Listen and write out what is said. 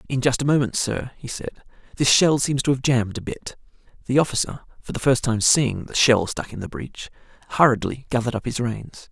"In just a moment, sir," he said. "This shell seems to have jammed a bit." The officer, for the first time seeing the shell stuck in the breech, hurriedly gathered up his reins.